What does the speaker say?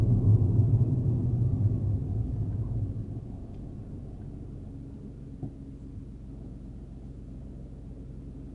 (no speech)